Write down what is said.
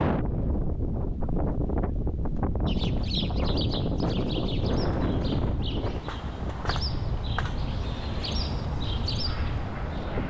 (no speech)